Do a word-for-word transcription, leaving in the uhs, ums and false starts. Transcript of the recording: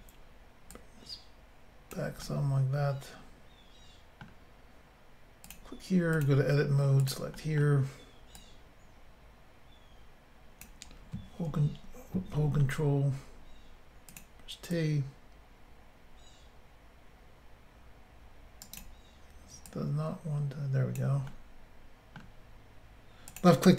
Back something like that. Click here, go to edit mode, select here. Hold, con hold control, press T. Does not want to, there we go. Left click